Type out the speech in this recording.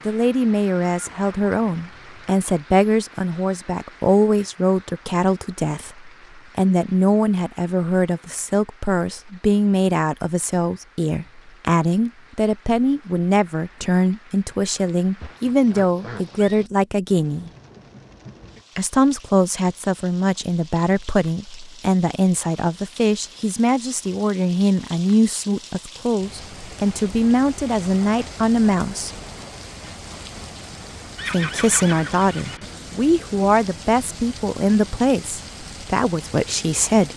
The Lady Mayoress held her own, and said beggars on horseback always rode their cattle to death, and that no one had ever heard of a silk purse being made out of a sow's ear, adding that a penny would never turn into a shilling, even though it glittered like a guinea. As Tom's clothes had suffered much in the batter pudding and the inside of the fish, His Majesty ordered him a new suit of clothes and to be mounted as a knight on a mouse. Then kissing our daughter, "We who are the best people in the place," that was what she said.